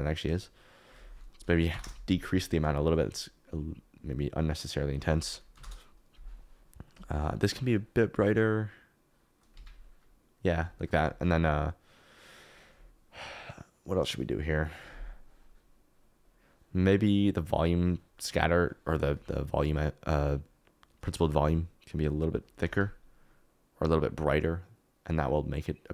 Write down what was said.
it actually is. Let's maybe decrease the amount a little bit. It's maybe unnecessarily intense. This can be a bit brighter. Yeah, like that. And then what else should we do here? Maybe the volume scatter, or the volume principled volume can be a little bit thicker or a little bit brighter, and that will make it